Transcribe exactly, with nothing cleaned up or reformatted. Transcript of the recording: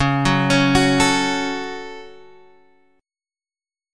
(no speech)